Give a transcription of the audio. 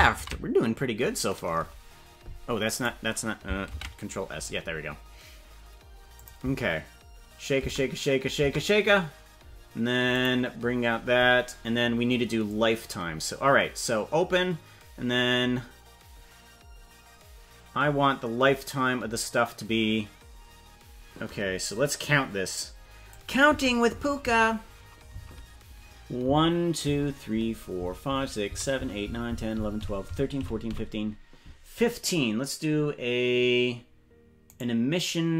left. We're doing pretty good so far. Oh, that's not, Control S. Yeah, there we go. Okay. Shake a. And then bring out that. And then we need to do lifetime. So, alright, so open. And then I want the lifetime of the stuff to be... Okay, so let's count this. Counting with Puka! 1, 2, 3, 4, 5, 6, 7, 8, 9, 10, 11, 12, 13, 14, 15. 15. Let's do an emission